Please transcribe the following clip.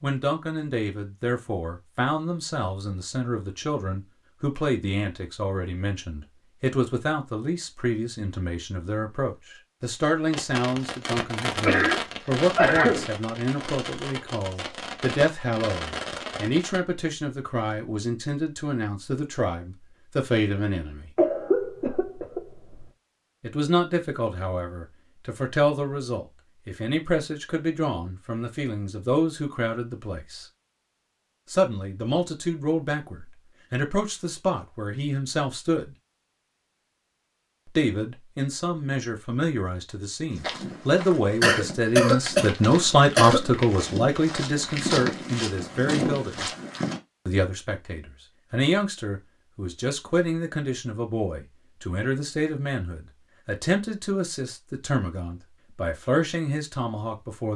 When Duncan and David, therefore, found themselves in the center of the children, who played the antics already mentioned, it was without the least previous intimation of their approach. The startling sounds that Duncan had heard were what the whites have not inappropriately called the death hallow, and each repetition of the cry was intended to announce to the tribe the fate of an enemy. It was not difficult, however, to foretell the result, if any presage could be drawn from the feelings of those who crowded the place. Suddenly the multitude rolled backward, and approached the spot where he himself stood. David, in some measure familiarized to the scene, led the way with a steadiness that no slight obstacle was likely to disconcert into this very building the other spectators, and a youngster who was just quitting the condition of a boy to enter the state of manhood, attempted to assist the termagant by flourishing his tomahawk before